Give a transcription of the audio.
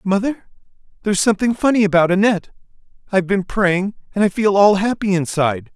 Mother, there's something funny about Annette. I've been praying, and I feel all happy inside.